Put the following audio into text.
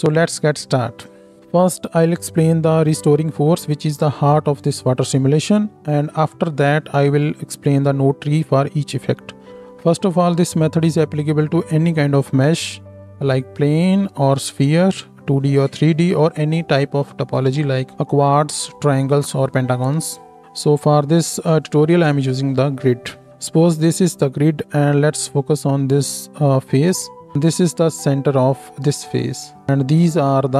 So let's get started. First, I'll explain the restoring force, which is the heart of this water simulation, and after that I will explain the node tree for each effect. First of all, this method is applicable to any kind of mesh like plane or sphere, 2D or 3D, or any type of topology like quads, triangles or pentagons. So for this tutorial I am using the grid. Suppose this is the grid and let's focus on this face. This is the center of this face and these are the